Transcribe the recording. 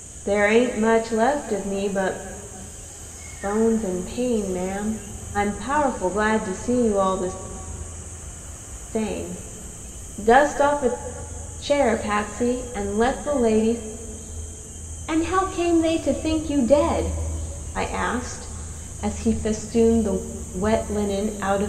There ain't much left of me but bones and pain, ma'am. I'm powerful glad to see you all the same. Dust off a chair, Patsy, and let the ladies... And how came they to think you dead? I asked, as he festooned the wet linen out of